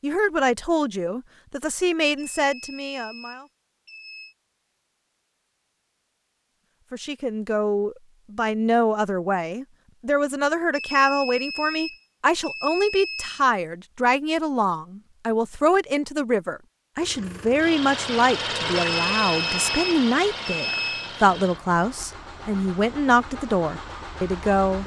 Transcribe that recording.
You heard what I told you, that the Sea Maiden said to me a mile. For she can go by no other way. There was another herd of cattle waiting for me. I shall only be tired dragging it along. I will throw it into the river. I should very much like to be allowed to spend the night there, thought Little Klaus, and he went and knocked at the door. Way to go.